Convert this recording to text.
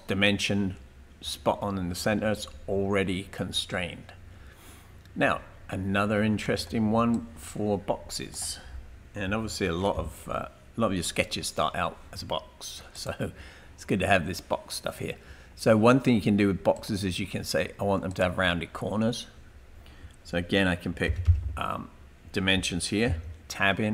dimension spot on in the center, it's already constrained. Now, another interesting one for boxes, and obviously a lot of your sketches start out as a box, so it's good to have this box stuff here. So one thing you can do with boxes is you can say, I want them to have rounded corners. So again, I can pick dimensions here, tab in,